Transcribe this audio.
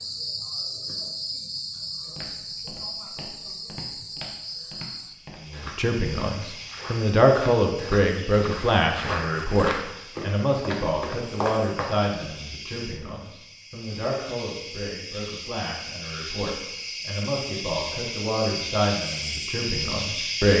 Chirping noise. From the dark hull of the brig broke a flash and a report, and a musket ball cut the water beside them with a chirping noise. From the dark hull of the brig broke a flash and a report, and a musket ball cut the water beside them with a chirping noise.